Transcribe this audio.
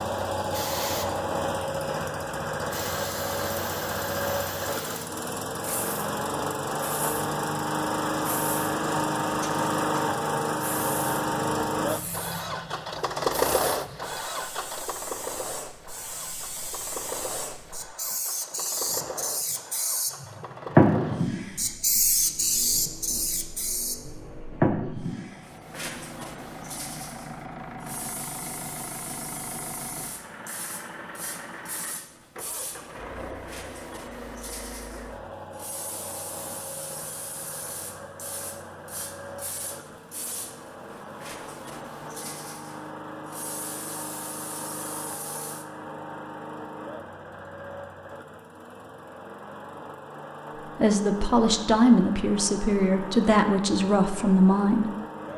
as the polished diamond appears superior to that which is rough from the mine.